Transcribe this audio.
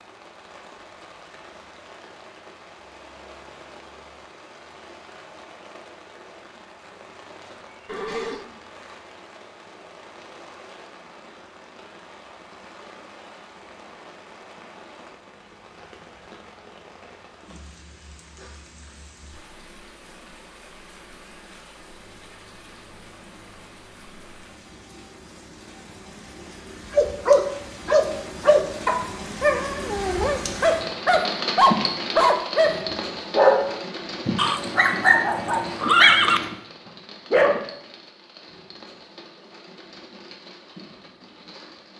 (no speech)